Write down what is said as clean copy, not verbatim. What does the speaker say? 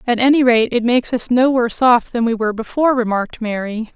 "At any rate, it makes us no worse off than we were before," remarked Mary.